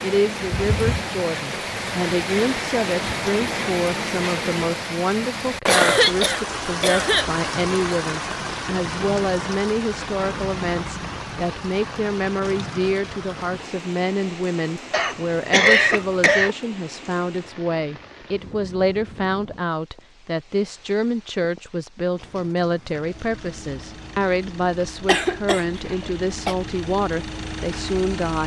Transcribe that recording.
It is the River Jordan, and a glimpse of it brings forth some of the most wonderful characteristics possessed by any river, as well as many historical events that make their memories dear to the hearts of men and women wherever civilization has found its way. It was later found out that this German church was built for military purposes. Carried by the swift current into this salty water, they soon died.